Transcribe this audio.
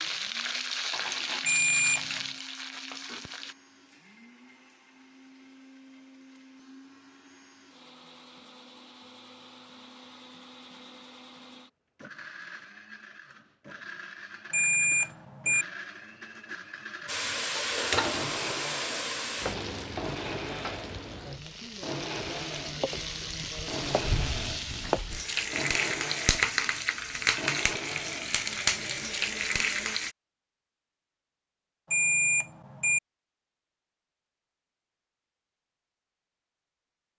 (no speech)